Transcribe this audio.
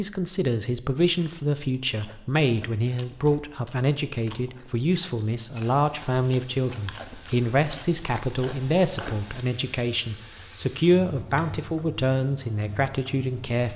considers his provision for the future made when he has brought up and educated for usefulness a large family of children. He invests his capital in their support and education, secure of bountiful returns in their gratitude and care